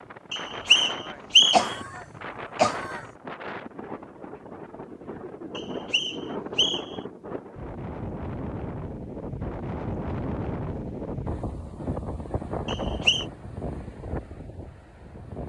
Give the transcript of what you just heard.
(no speech)